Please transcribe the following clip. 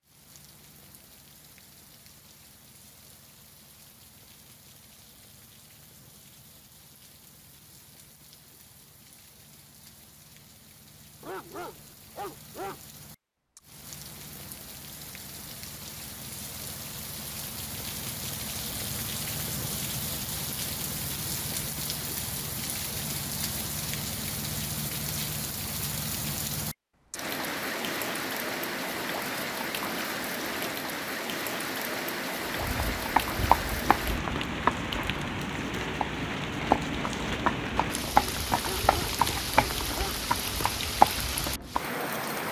(no speech)